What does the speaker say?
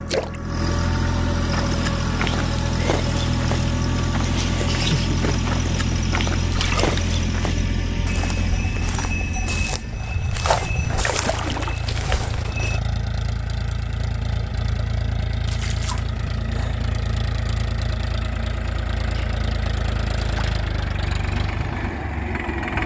(no speech)